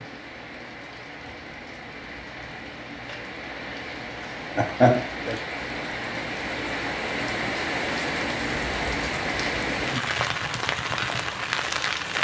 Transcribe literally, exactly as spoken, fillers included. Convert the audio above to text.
(no speech)